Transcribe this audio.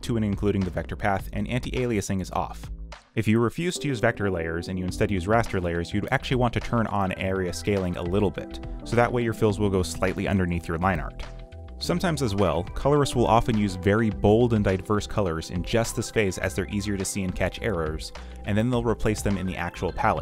to and including the vector path, and anti-aliasing is off. If you refuse to use vector layers and you instead use raster layers, you'd actually want to turn on area scaling a little bit, so that way your fills will go slightly underneath your line art. Sometimes as well, colorists will often use very bold and diverse colors in just this phase as they're easier to see and catch errors, and then they'll replace them in the actual palette.